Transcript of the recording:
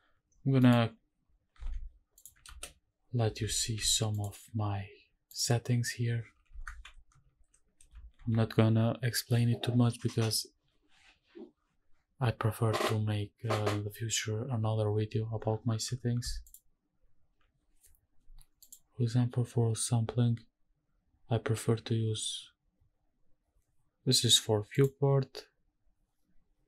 I'm gonna let you see some of my settings here. I'm not gonna explain it too much because I prefer to make in the future another video about my settings. For example, for sampling, I prefer to use, this is for viewport,